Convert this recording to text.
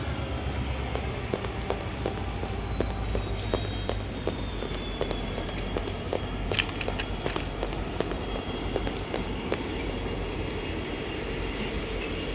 (no speech)